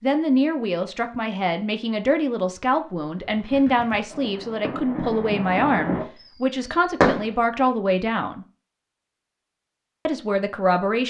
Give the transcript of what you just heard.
Then the near wheel struck my head, making a dirty little scalp wound, and pinned down my sleeve so that I couldn't pull away my arm, which is consequently barked all the way down. That is where the corroboration